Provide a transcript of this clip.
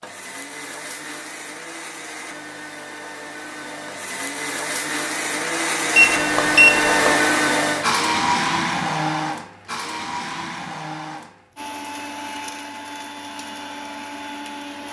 (no speech)